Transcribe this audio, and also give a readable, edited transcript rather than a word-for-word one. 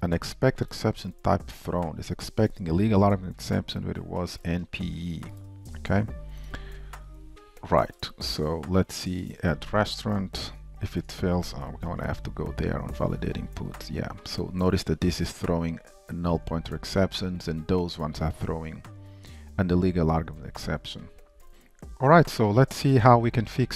an expect exception type thrown. It's expecting a legal argument exception where it was NPE. Okay, right, so let's see at restaurant. If it fails, we're gonna have to go there on validate input. Yeah, so notice that this is throwing a null pointer exceptions, and those ones are throwing an illegal argument exception. All right, so let's see how we can fix